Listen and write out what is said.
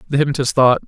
The hypnotist thought,